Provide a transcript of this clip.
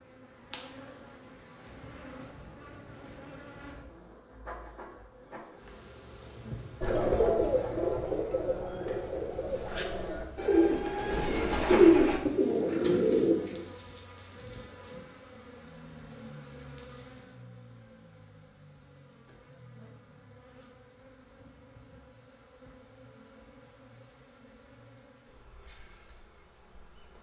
(no speech)